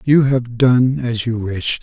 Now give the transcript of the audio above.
You have done as you wished.